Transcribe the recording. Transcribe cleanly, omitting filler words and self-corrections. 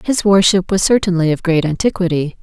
His worship was certainly of great antiquity,